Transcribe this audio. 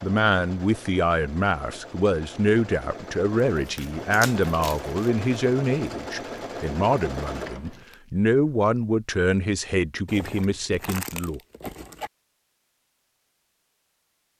The man with the iron mask was no doubt a rarity and a marvel in his own age. In modern London, no one would turn his head to give him a second look.